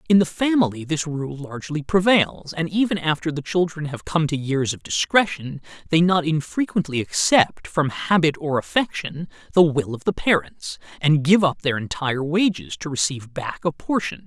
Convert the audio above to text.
In the family, this rule largely prevails, and even after the children have come to years of discretion, they not infrequently accept, from habit or affection, the will of the parents, and give up their entire wages to receive back a portion,